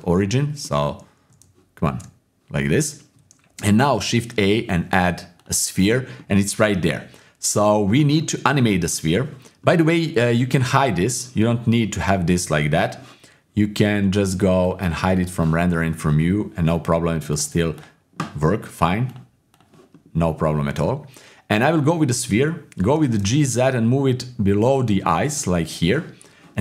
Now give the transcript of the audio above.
origin. So come on, like this. And now Shift A and add a sphere, and it's right there. So we need to animate the sphere. By the way, you can hide this. You don't need to have this like that. You can just go and hide it from rendering from you, and no problem, it will still work fine. No problem at all. And I will go with the sphere, go with the GZ and move it below the eyes, like here.